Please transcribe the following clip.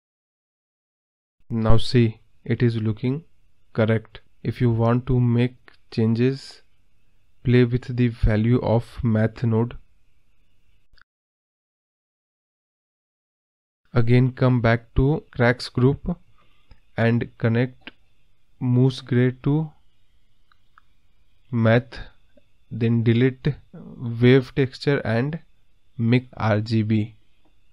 Now see, it is looking correct. If you want to make changes, play with the value of math node. Again come back to cracks group and connect moose gray to math, then delete wave texture and make RGB.